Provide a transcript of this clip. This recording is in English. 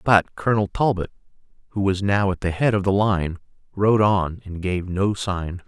But Colonel Talbot, who was now at the head of the line, rode on and gave no sign.